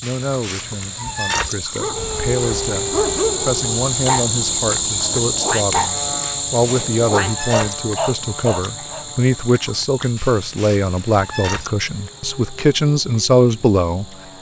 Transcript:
No, returned Monte Cristo, pale as death, pressing one hand on his heart to still its throbbing, while with the other he pointed to a crystal cover, beneath which a silken purse lay on a black velvet cushion, with kitchens and cellars below,